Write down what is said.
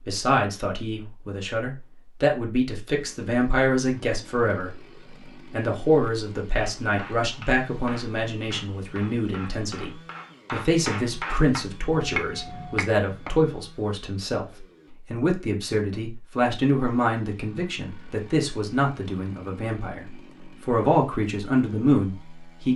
Besides, thought he, with a shudder, that would be to fix the vampire as a guest forever. And the horrors of the past night rushed back upon his imagination with renewed intensity. The face of this prince of torturers was that of Teufelsbürst himself, and with the absurdity flashed into her mind the conviction that this was not the doing of a vampire. For of all creatures under the moon, he